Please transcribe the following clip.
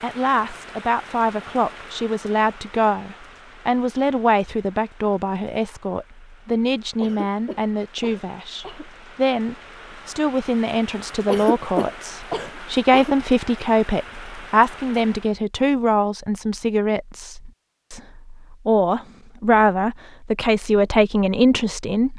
At last, about 5 o'clock, she was allowed to go, and was led away through the back door by her escort, the Nizhny man and the Chuvash. Then, still within the entrance to the law courts, she gave them 50 kopek, asking them to get her 2 rolls and some cigarettes. Or, rather, the case you are taking an interest in,